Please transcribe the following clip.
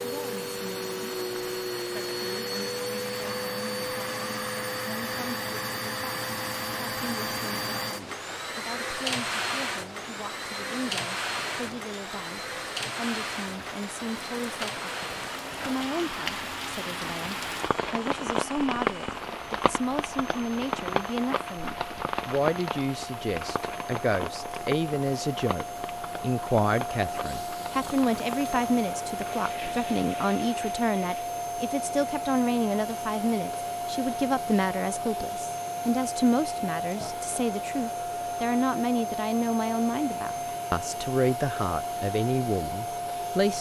And seemed fully self-occupied. For my own part, said Isabella, my wishes are so moderate that the smallest income in nature would be enough for me. Why did you suggest a ghost, even as a joke? Inquired Catherine. Catherine went every 5 minutes to the clock, threatening on each return that, if it still kept on raining another 5 minutes, she would give up the matter as hopeless. And as to most matters, to say the truth, there are not many that I know my own mind about. Thus, to read the heart of any woman, least